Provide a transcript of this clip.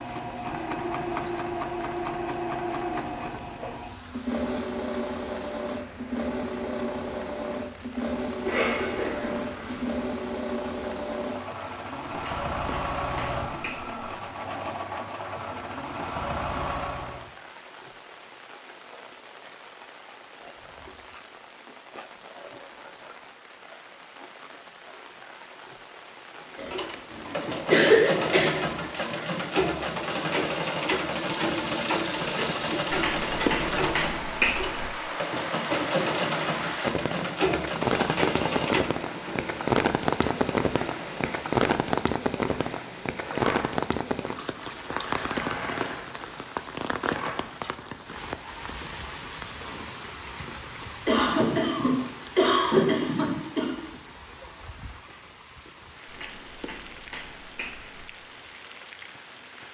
(no speech)